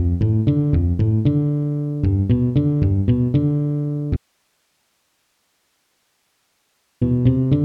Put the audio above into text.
(no speech)